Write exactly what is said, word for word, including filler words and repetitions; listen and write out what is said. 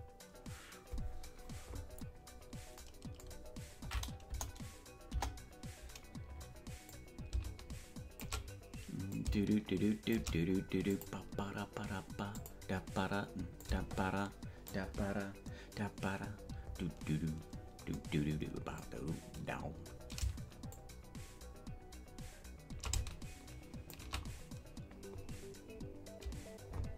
Do do do do do do do do do ba ba da ba da ba da ba da da ba da da ba da da ba da do do do do do do do ba do down.